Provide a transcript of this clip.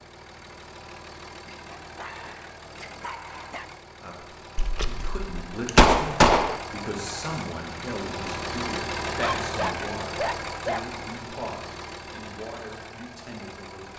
He couldn't lift his hand because someone held his beard fast in water. There would be fog and water intended the little